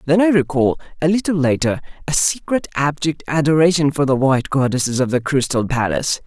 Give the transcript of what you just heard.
Then I recall, a little later, a secret abject adoration for the white goddesses of the Crystal Palace.